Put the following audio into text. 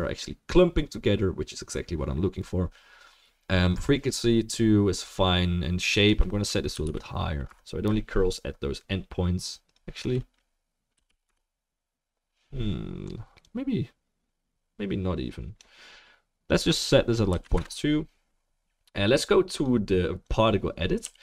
are actually clumping together, which is exactly what I'm looking for. Frequency 2 is fine, and shape, I'm going to set this to a little bit higher, so it only curls at those endpoints. Actually, maybe not even. Let's just set this at like 0.2. And let's go to the particle edit.